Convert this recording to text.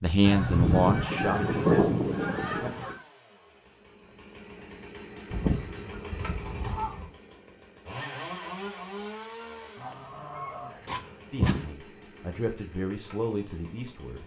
the hands and launch. I drifted very slowly to the eastward.